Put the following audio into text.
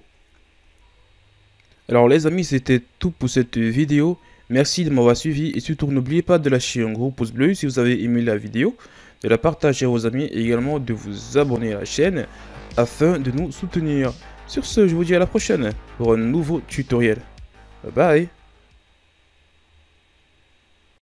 Alors les amis, c'était tout pour cette vidéo. Merci de m'avoir suivi et surtout n'oubliez pas de lâcher un gros pouce bleu si vous avez aimé la vidéo, de la partager à vos amis et également de vous abonner à la chaîne afin de nous soutenir. Sur ce, je vous dis à la prochaine pour un nouveau tutoriel. Bye bye.